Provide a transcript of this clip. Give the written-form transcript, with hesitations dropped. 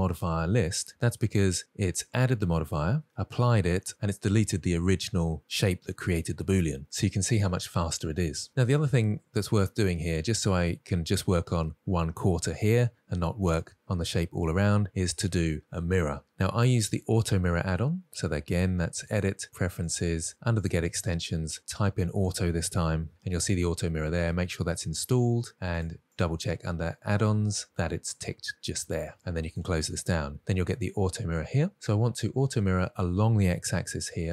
modifier list, that's because it's added the modifier, applied it, and it's deleted the original shape that created the Boolean. So you can see how much faster it is. Now, the other thing that's worth doing here, just so I can just work on 1/4 here and not work on the shape all around, is to do a mirror. Now, I use the Auto Mirror add-on. So again, that's Edit, Preferences, under the Get Extensions, type in Auto this time, and you'll see the Auto Mirror there. Make sure that's installed and double check under add-ons that it's ticked just there. And then you can close this down. Then you'll get the Auto Mirror here. So I want to Auto Mirror along the X-axis here.